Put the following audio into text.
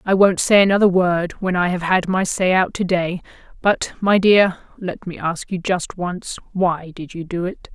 I won't say another word when I have had my say out today, but, my dear, let me ask you just once, why did you do it?